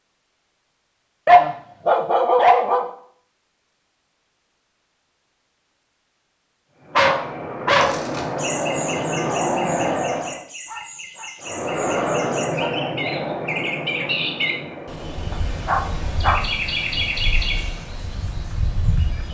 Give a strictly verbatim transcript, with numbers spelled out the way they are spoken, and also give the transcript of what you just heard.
(no speech)